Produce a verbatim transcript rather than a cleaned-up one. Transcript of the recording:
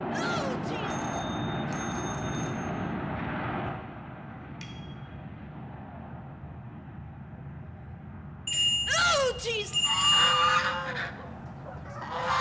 Oh, jeez!